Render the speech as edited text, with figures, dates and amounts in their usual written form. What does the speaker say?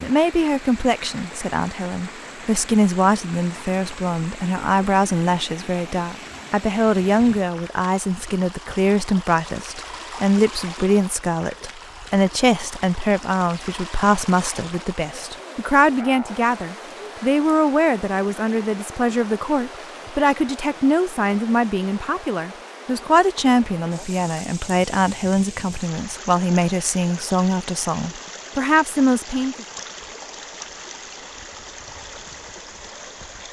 "It may be her complexion," said Aunt Helen. "Her skin is whiter than the fairest blonde, and her eyebrows and lashes very dark. I beheld a young girl with eyes and skin of the clearest and brightest, and lips of brilliant scarlet, and a chest and pair of arms which would pass muster with the best." The crowd began to gather. They were aware that I was under the displeasure of the court, but I could detect no signs of my being unpopular. He was quite a champion on the piano and played Aunt Helen's accompaniments while he made her sing song after song. Perhaps the most painful